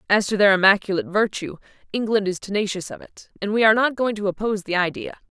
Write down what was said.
As to their immaculate virtue, England is tenacious of it, and we are not going to oppose the idea.